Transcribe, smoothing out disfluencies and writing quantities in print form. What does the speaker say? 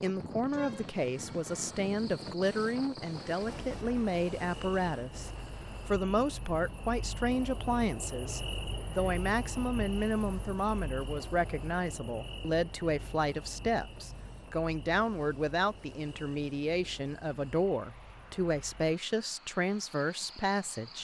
In the corner of the case was a stand of glittering and delicately made apparatus, for the most part quite strange appliances, though a maximum and minimum thermometer was recognizable, led to a flight of steps, going downward without the intermediation of a door, to a spacious transverse passage.